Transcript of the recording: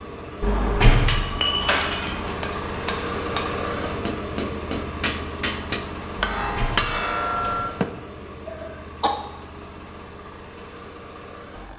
(no speech)